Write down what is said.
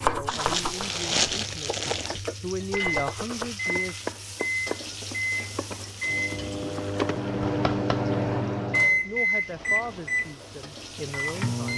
So we're nearly 100 years. Nor had their fathers used them in their own time.